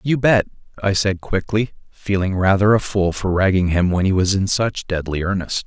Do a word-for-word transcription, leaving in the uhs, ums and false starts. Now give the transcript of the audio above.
"You bet," I said quickly, feeling rather a fool for ragging him when he was in such deadly earnest.